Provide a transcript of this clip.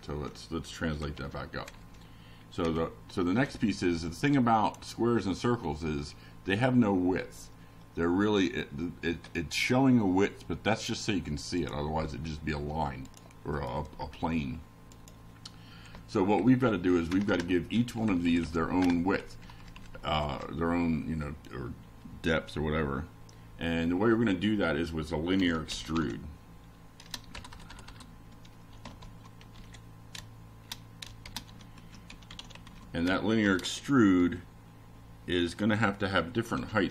So let's translate that back up. So the next piece is, the thing about squares and circles is they have no width. They're really, it's showing a width, but that's just so you can see it. Otherwise it'd just be a line or a plane. So what we've got to do is we've got to give each one of these their own width, their own, or depth or whatever. And the way we're going to do that is with a linear extrude. And that linear extrude is going to have different height